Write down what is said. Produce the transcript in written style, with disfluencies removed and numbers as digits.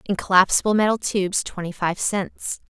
and collapsible metal tubes 25 cents.